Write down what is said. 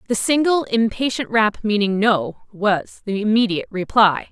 The single impatient rap meaning no was the immediate reply.